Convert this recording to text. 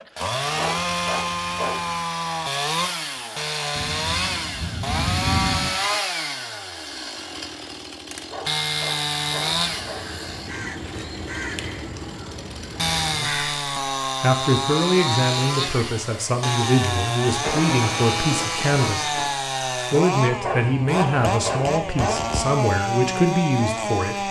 After thoroughly examining the purpose of some individual who was pleading for a piece of canvas, will admit that he may have a small piece somewhere which could be used for it.